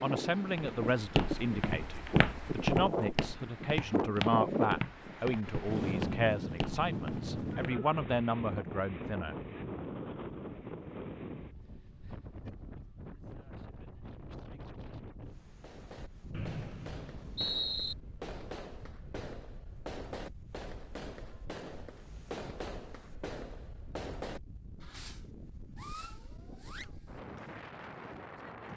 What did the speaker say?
On assembling at the residence indicated, the tchinovniks had occasion to remark that, owing to all these cares and excitements, every one of their number had grown thinner.